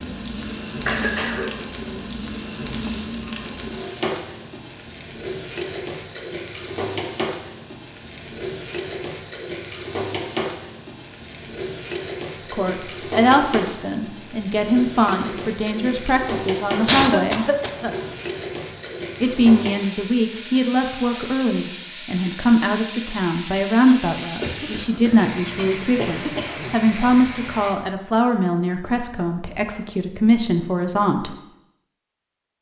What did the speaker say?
Court at Alfredston, and get him fined for dangerous practices on the highway. It being the end of the week, he had left work early, and had come out of the town by a roundabout route which he did not usually frequent, having promised to call at a flour mill near Crescombe to execute a commission for his aunt.